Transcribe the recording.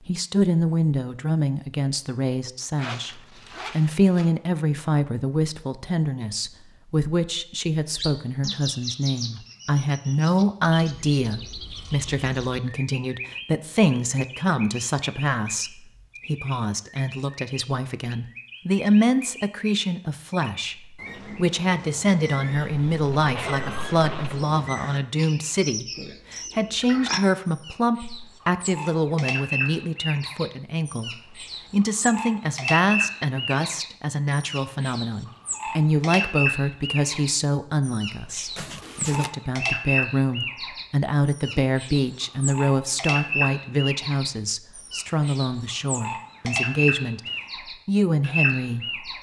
He stood in the window, drumming against the raised sash, and feeling in every fiber the wistful tenderness with which she had spoken her cousin's name. "I had no idea," Mr. van der Luyden continued, "that things had come to such a pass." He paused and looked at his wife again. The immense accretion of flesh, which had descended on her in middle life like a flood of lava on a doomed city, had changed her from a plump, active little woman with a neatly turned foot and ankle into something as vast and august as a natural phenomenon. "And you like Beaufort because he's so unlike us." They looked about the bare room and out at the bare beach and the row of stark white village houses strung along the shore. "Engagement, you and Henry,